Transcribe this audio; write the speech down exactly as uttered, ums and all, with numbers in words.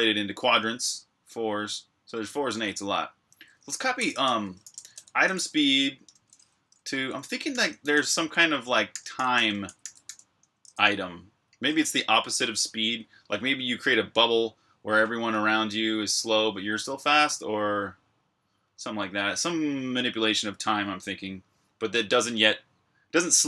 into quadrants, fours. So there's fours and eights a lot. Let's copy um, item speed to, I'm thinking like there's some kind of like time item. Maybe it's the opposite of speed. Like maybe you create a bubble where everyone around you is slow but you're still fast, or something like that. Some manipulation of time, I'm thinking, but that doesn't yet, doesn't